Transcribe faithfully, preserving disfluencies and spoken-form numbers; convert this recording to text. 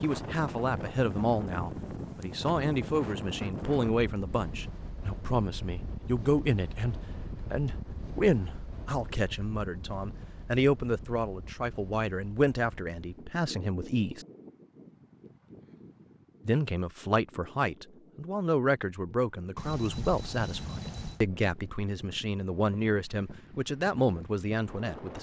He was half a lap ahead of them all now, but he saw Andy Foger's machine pulling away from the bunch. "Now promise me you'll go in it and... and win." "I'll catch him," muttered Tom, and he opened the throttle a trifle wider and went after Andy, passing him with ease. Then came a flight for height, and while no records were broken, the crowd was well satisfied. Big gap between his machine and the one nearest him, which at that moment was the Antoinette with the